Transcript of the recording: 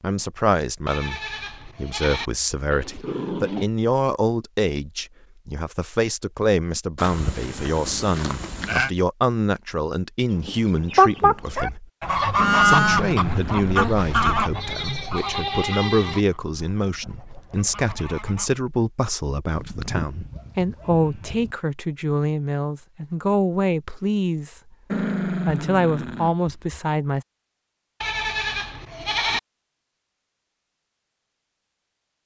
"I'm surprised, madam," he observed with severity, "that in your old age you have the face to claim Mr. Bounderby for your son after your unnatural and inhuman treatment of him." Some train had newly arrived in Coketown, which had put a number of vehicles in motion and scattered a considerable bustle about the town. "And oh, take her to Julian Mills and go away, please," until I was almost beside myself.